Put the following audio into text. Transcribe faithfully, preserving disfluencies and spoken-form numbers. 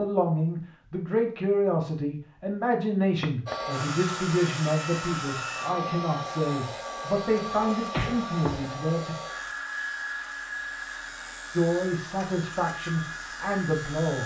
the longing, the great curiosity, imagination, or the disposition of the people, I cannot say, but they find it infinitely diverting. Joy, satisfaction, and applause.